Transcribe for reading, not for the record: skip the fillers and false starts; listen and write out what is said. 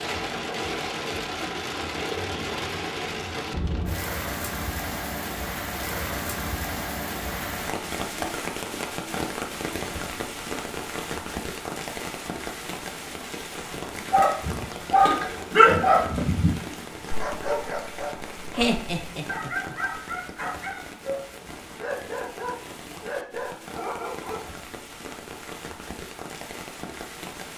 (no speech)